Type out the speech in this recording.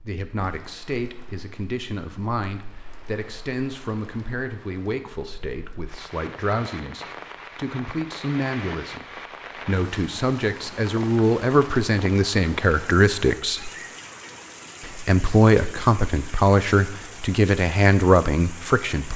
The hypnotic state is a condition of mind that extends from a comparatively wakeful state with slight drowsiness to complete somnambulism. No two subjects, as a rule, ever presenting the same characteristics. Employ a competent polisher to give it a hand-rubbing friction